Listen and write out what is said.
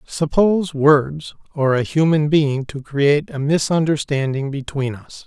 Suppose words or a human being to create a misunderstanding between us.